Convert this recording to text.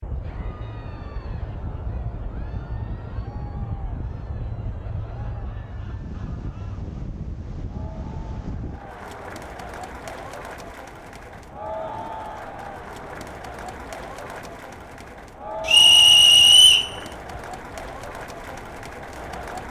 (no speech)